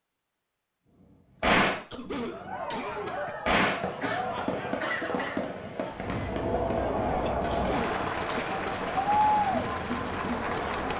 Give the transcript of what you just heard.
(no speech)